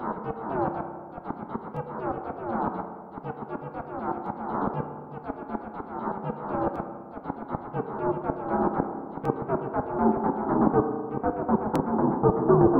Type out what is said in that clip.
(no speech)